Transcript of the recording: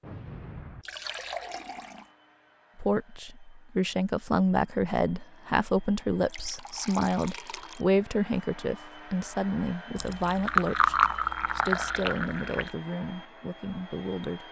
Porch. Grushenka flung back her head, half opened her lips, smiled, waved her handkerchief, and suddenly, with a violent lurch, stood still in the middle of the room, looking bewildered.